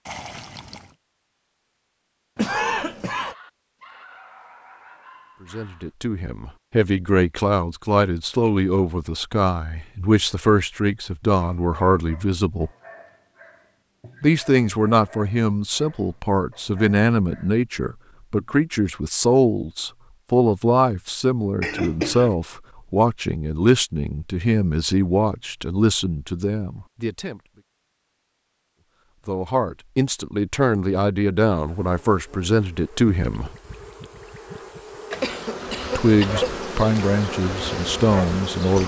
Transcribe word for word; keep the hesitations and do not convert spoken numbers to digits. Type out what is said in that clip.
presented it to him. Heavy gray clouds glided slowly over the sky, in which the first streaks of dawn were hardly visible. These things were not for him simple parts of inanimate nature, but creatures with souls, full of life similar to himself, watching and listening to him as he watched and listened to them. The attempt, though Hart instantly turned the idea down when I first presented it to him. Twigs, pine branches, and stones, in order